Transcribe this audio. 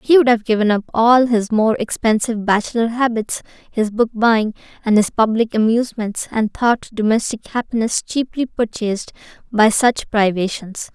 He would have given up all his more expensive bachelor habits, his book buying, and his public amusements, and thought domestic happiness cheaply purchased by such privations.